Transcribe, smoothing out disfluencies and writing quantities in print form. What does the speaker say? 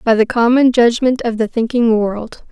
by the common judgment of the thinking world.